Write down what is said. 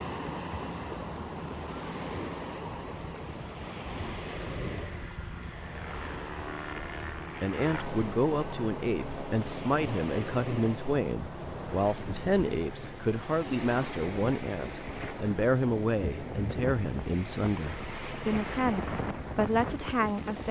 An ant would go up to an ape and smite him and cut him in twain, whilst 10 apes could hardly master one ant, and bear him away and tear him in sunder in his hand, but let it hang as